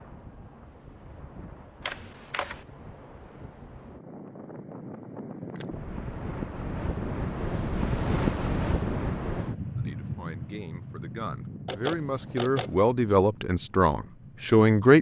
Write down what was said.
Game for the gun. Very muscular, well developed, and strong, showing great